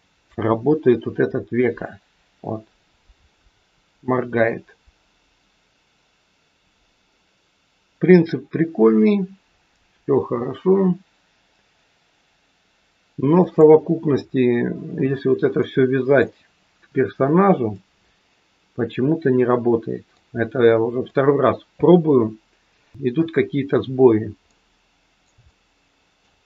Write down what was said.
работает вот этот века. Вот. Моргает. Принцип прикольный. Все хорошо. Но в совокупности, если вот это все вязать к персонажу, почему-то не работает. Это я уже второй раз пробую. Идут какие-то сбои.